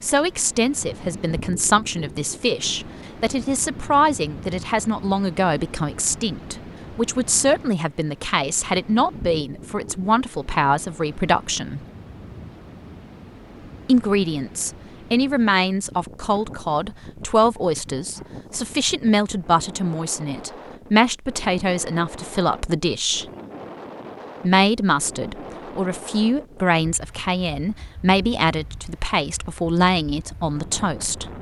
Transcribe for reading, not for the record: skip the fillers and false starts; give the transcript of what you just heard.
So extensive has been the consumption of this fish that it is surprising that it has not long ago become extinct, which would certainly have been the case had it not been for its wonderful powers of reproduction. Ingredients: any remains of cold cod, 12 oysters, sufficient melted butter to moisten it, mashed potatoes enough to fill up the dish. Made mustard, or a few grains of cayenne, may be added to the paste before laying it on the toast.